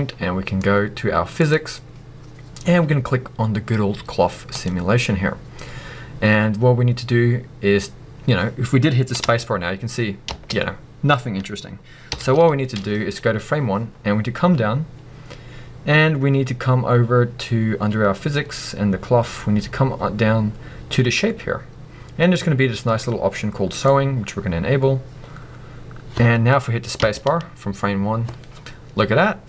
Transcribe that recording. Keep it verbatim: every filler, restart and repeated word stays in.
and we can go to our physics, and we're going to click on the good old cloth simulation here. And what we need to do is, you know, if we did hit the spacebar now, you can see, you know, nothing interesting. So what we need to do is go to frame one, and we need to come down, and we need to come over to under our physics and the cloth, we need to come down to the shape here. And there's going to be this nice little option called sewing, which we're going to enable. And now if we hit the spacebar from frame one, look at that,